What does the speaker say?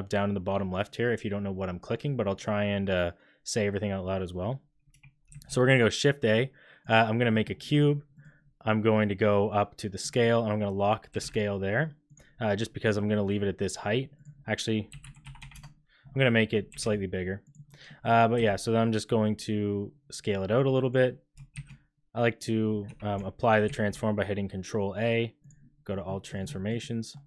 down in the bottom left here if you don't know what I'm clicking, but I'll try and say everything out loud as well. So we're going to go Shift A. I'm going to make a cube. I'm going to go up to the scale, and I'm going to lock the scale there just because I'm going to leave it at this height. Actually, I'm going to make it slightly bigger. But yeah, so then I'm just going to scale it out a little bit. I like to apply the transform by hitting Control A, go to all transformations.